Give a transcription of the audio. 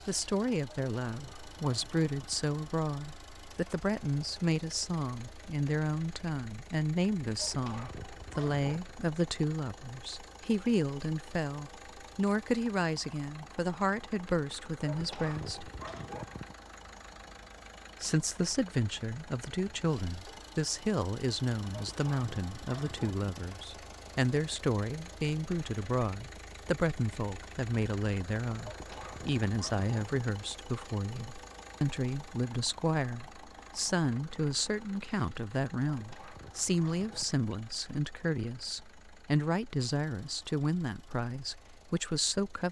The story of their love was bruited so abroad that the Bretons made a song in their own tongue and named this song The Lay of the Two Lovers. He reeled and fell, nor could he rise again, for the heart had burst within his breast. Since this adventure of the two children, this hill is known as the Mountain of the Two Lovers, and their story being bruited abroad, the Breton folk have made a lay thereof, even as I have rehearsed before you. Country lived a squire, son to a certain count of that realm, seemly of semblance and courteous, and right desirous to win that prize which was so coveted